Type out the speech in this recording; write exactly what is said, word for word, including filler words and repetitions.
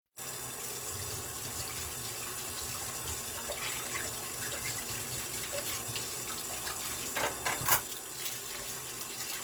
(no speech)